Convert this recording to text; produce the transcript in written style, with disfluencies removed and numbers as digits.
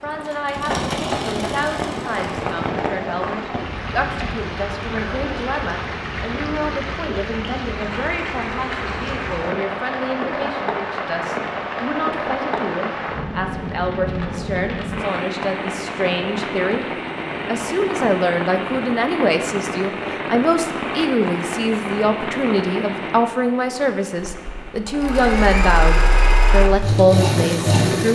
Franz and I have spoken 1,000 times about Sir Albert. The Archduke put us from a great dilemma, and we were on the point of inventing a very fantastic vehicle when your friendly invitation reached us. You would not fight a duel? Asked Albert in his turn, astonished at this strange theory. As soon as I learned I could in any way assist you, I most eagerly seized the opportunity of offering my services. The two young men bowed. Their let fall his face.